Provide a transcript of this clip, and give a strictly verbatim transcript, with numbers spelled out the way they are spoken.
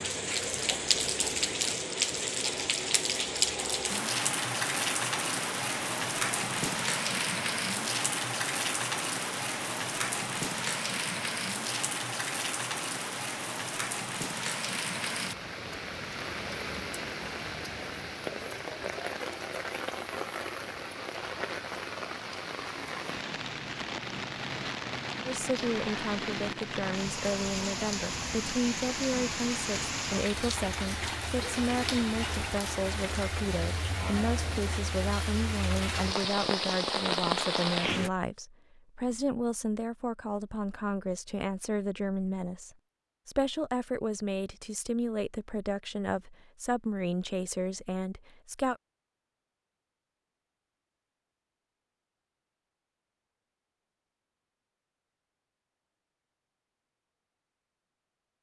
The city encountered with the Germans early in November. Between February twenty-sixth and April second, six American merchant vessels were torpedoed, in most cases without any warning and without regard to the loss of American lives. President Wilson therefore called upon Congress to answer the German menace. Special effort was made to stimulate the production of submarine chasers and scout